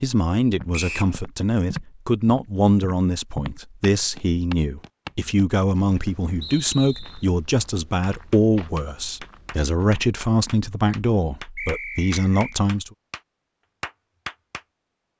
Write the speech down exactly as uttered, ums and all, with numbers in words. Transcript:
His mind, it was a comfort to know it, could not wander on this point. This he knew. If you go among people who do smoke, you're just as bad or worse. There's a wretched fastening to the back door, but these are not times to